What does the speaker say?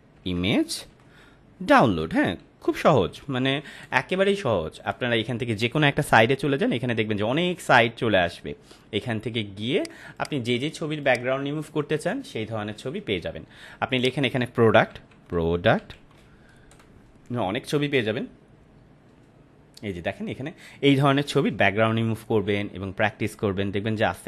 Image download. হ্যাঁ, খুব সহজ, মানে একেবারেই সহজ। আপনারা এখান থেকে যে কোনো একটা সাইডে চলে যান, এখানে দেখবেন যে অনেক সাইড চলে আসবে। এখান থেকে গিয়ে আপনি যে যে ছবির ব্যাকগ্রাউন্ড রিমুভ করতে চান সেই ধরনের ছবি পেয়ে যাবেন। আপনি লেখেন এখানে প্রোডাক্ট, অনেক ছবি পেয়ে যাবেন। এই যে দেখেন এখানে এই ধরনের ছবির ব্যাকগ্রাউন্ড রিমুভ করবেন এবং প্র্যাকটিস করবেন, দেখবেন যে আস্তে